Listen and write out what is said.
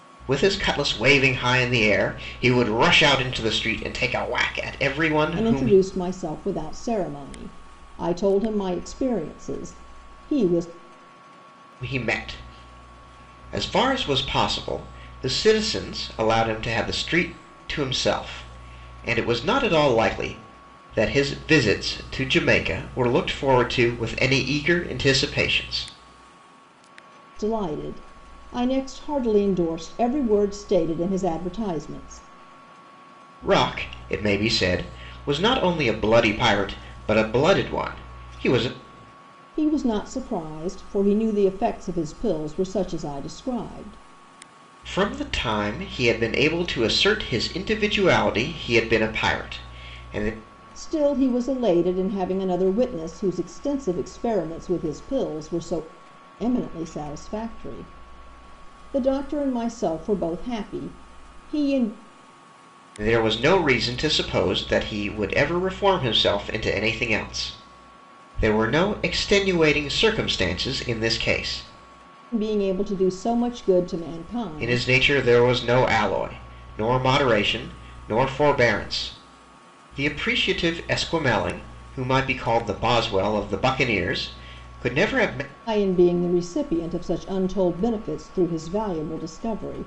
With his cutlass waving high in the air, he would rush out into the street and take a whack at everyone and introduced myself without ceremony. I told him my experiences. He met. As far as was possible, the citizens allowed him to have the street to himself, and it was not at all likely that his visits to Jamaica were looked forward to with any eager anticipations. Delighted. I next heartily endorsed every word stated in his advertisements. Rock, it may be said, was not only a bloody pirate, but a blooded one. He was not surprised, for he knew the effects of his pills were such as I described. From the time he had been able to assert his individuality, he had been a pirate, and still he was elated in having another witness whose extensive experiments with his pills were so eminently satisfactory. The doctor and myself were both happy. There was no reason to suppose that he would ever reform himself into anything else. There were no extenuating circumstances in this case. Being able to do so much good to mankind. In his nature there was no alloy, nor moderation, nor forbearance. The appreciative Esquemeling, who might be called the Boswell of the buccaneers, could never have in being the recipient of such untold benefits through his valuable discovery.